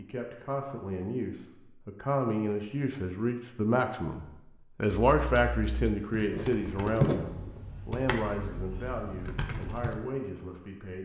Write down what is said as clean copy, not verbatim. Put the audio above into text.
kept constantly in use, economy in its use has reached the maximum. As large factories tend to create cities around them, land rises in value and higher wages must be paid